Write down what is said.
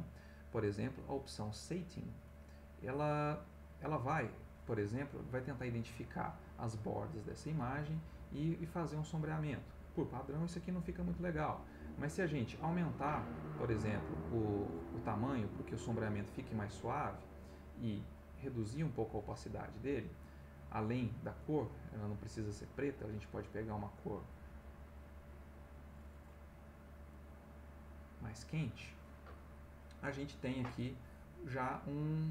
Por exemplo, a opção Setting, ela vai, por exemplo, vai tentar identificar as bordas dessa imagem e fazer um sombreamento. Por padrão, isso aqui não fica muito legal, mas se a gente aumentar, por exemplo, o tamanho para que o sombreamento fique mais suave e reduzir um pouco a opacidade dele, além da cor, ela não precisa ser preta, a gente pode pegar uma cor mais quente, a gente tem aqui já um